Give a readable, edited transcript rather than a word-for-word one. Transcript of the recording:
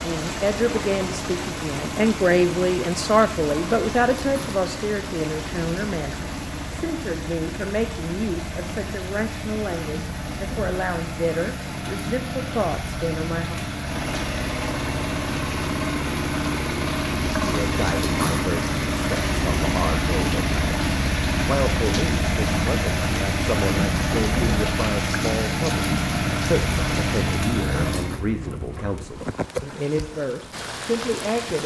Edgar began to speak again, and gravely and sorrowfully, but without a touch of austerity in her tone or manner, censured me for making use of such irrational language and for allowing bitter, resentful thoughts to enter my heart. While for me, it's pleasant to have someone that's going to require a small trouble. Take a year and reasonable counsel. In his verse, simply acted